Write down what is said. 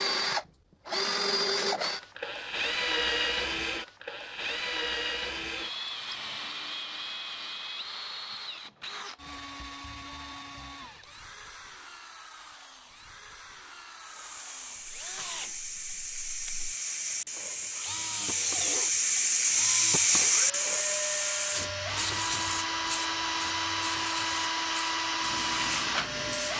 (no speech)